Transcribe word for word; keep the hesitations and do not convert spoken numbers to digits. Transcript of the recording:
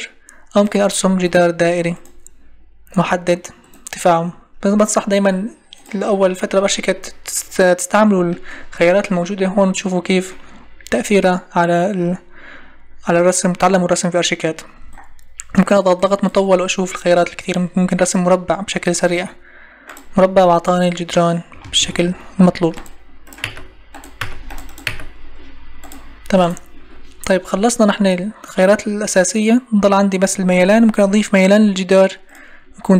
ممكن ارسم جدار دائري محدد ارتفاعه، بس بنصح دايما لأول فترة برشكة تستعملوا الخيارات الموجودة هون تشوفوا كيف تأثيرها على ال... على الرسم، تعلموا الرسم في أرشيكاد. ممكن اضغط ضغط مطول واشوف الخيارات الكثير. ممكن رسم مربع بشكل سريع، مربع واعطاني الجدران بالشكل المطلوب. تمام. طيب خلصنا نحن الخيارات الأساسية، نضل عندي بس الميلان. ممكن اضيف ميلان للجدار يكون